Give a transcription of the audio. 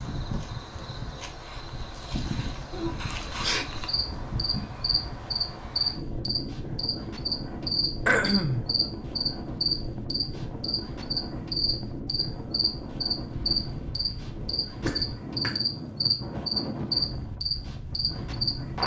(no speech)